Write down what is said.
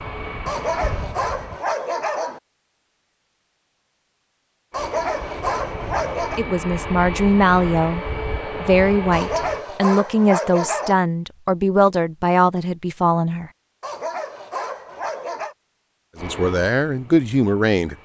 It was Miss Marjorie Malyoe, very white, and looking as though stunned or bewildered by all that had befallen her. Presents were there, and good humor reigned.